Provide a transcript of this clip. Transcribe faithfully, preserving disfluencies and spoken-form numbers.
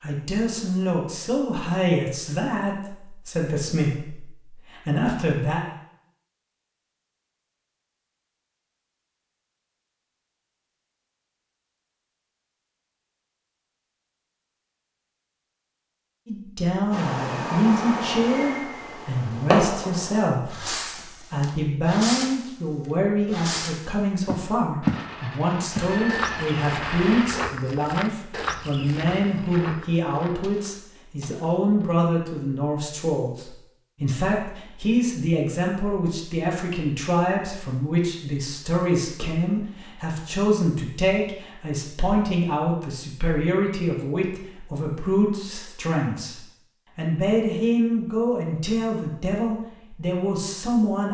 "It doesn't look so high as that," said the smith, and after that sit down in an easy chair and rest yourself. I'll be bound you're weary after coming so far. Once told we have glimpsed the life of a man whom he outwits his own brother to the North Trolls. In fact, he is the example which the African tribes from which these stories came have chosen to take as pointing out the superiority of wit over brute strength, and bade him go and tell the devil there was someone